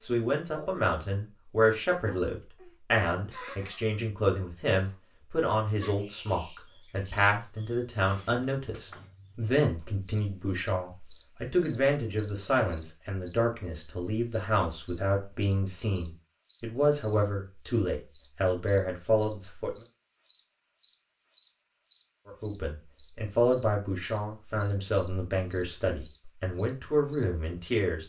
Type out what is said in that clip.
So he went up a mountain where a shepherd lived, and, exchanging clothing with him, put on his old smock, and passed into the town unnoticed. Then, continued Bouchon, I took advantage of the silence and the darkness to leave the house without being seen. It was, however, too late. Albert had followed his footman. Open, and followed by Bouchon, found himself in the banker's study, and went to a room in tears